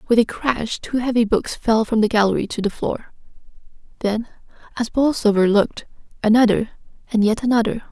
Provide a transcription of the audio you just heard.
With a crash, 2 heavy books fell from the gallery to the floor. Then, as Bolsover looked, another and yet another